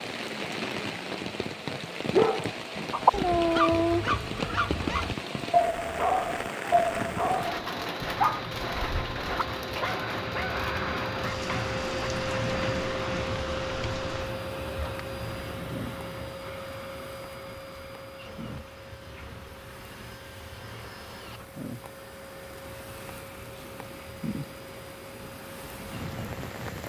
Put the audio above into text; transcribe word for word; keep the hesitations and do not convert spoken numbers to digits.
(no speech)